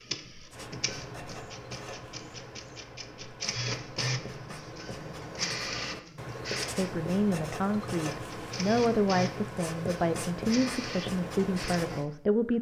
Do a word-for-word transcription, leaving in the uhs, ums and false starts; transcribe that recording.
Remaining in the concrete. No otherwise the same, but by a continued succession of fleeting particles, it will be